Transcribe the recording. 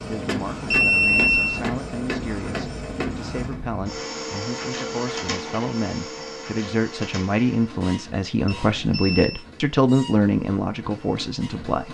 is remarkable that a man so silent and mysterious, to say repellent, and whose intercourse with his fellow men could exert such a mighty influence as he unquestionably did. Mr. Tilden's learning and logical forces into play.